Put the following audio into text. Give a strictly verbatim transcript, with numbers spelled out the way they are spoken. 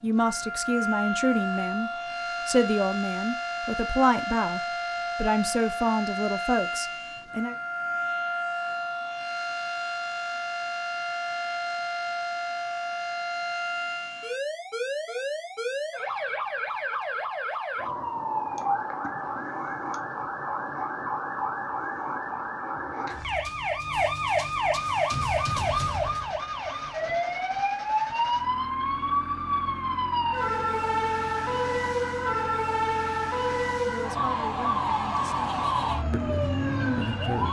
"You must excuse my intruding, ma'am," said the old man, with a polite bow, "but I'm so fond of little folks, and I—"